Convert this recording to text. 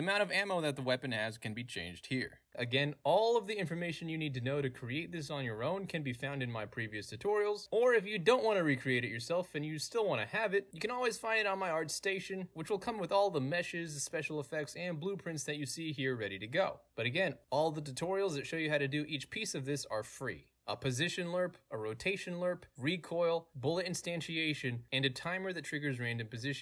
The amount of ammo that the weapon has can be changed here. Again, all of the information you need to know to create this on your own can be found in my previous tutorials, or if you don't want to recreate it yourself and you still want to have it, you can always find it on my ArtStation, which will come with all the meshes, the special effects, and blueprints that you see here ready to go. But again, all the tutorials that show you how to do each piece of this are free. A position lerp, a rotation lerp, recoil, bullet instantiation, and a timer that triggers random position.